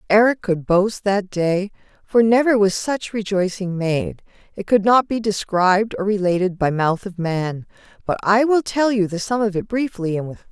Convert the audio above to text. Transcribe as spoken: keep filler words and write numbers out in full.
Eric could boast that day, for never was such rejoicing made. It could not be described or related by mouth of man, but I will tell you the sum of it briefly and with